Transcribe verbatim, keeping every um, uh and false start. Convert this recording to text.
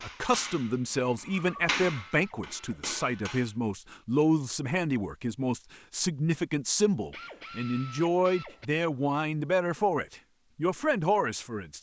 accustomed themselves even at their banquets to the sight of his most loathsome handiwork, his most significant symbol, and enjoyed their wine the better for it. Your friend Horace, for instance,